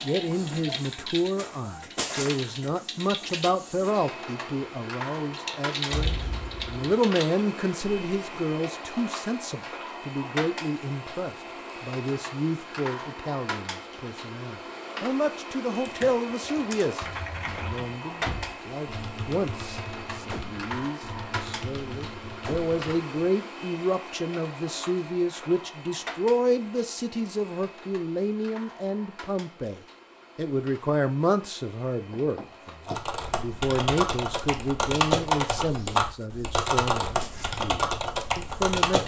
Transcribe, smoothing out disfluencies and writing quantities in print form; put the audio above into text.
Yet in his mature eyes there was not much about Ferralti to arouse admiration, and the little man considered his girls too sensible to be greatly impressed by this youthful Italian's personality. "How much to the Hotel Vesuvius?" he demanded, loudly. "Once," said Louise, slowly, "there was a great eruption of Vesuvius which destroyed the cities of Herculaneum and Pompeii. It would require months of hard work, though, before Naples could regain a semblance of its former beauty. From the